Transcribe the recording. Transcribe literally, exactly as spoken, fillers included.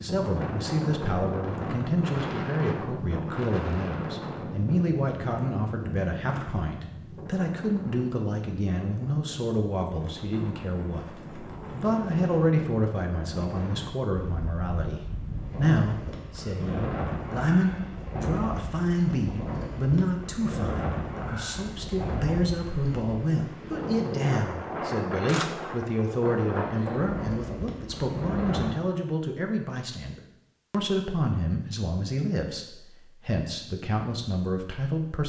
Several received this palaver with a contingent of very appropriate curl of the nose, and Mealy White Cotton offered to bet a half pint that I couldn't do the like again with no sort of wobbles, he didn't care what. But I had already fortified myself on this quarter of my morality. Now, said he, Lyman, draw a fine bead, but not too fine, for Soapstick bears up her ball well. Put it down, said Billy, with the authority of an emperor, and with a look that spoke volumes intelligible to every bystander. Force it upon him as long as he lives. Hence the countless number of titled persons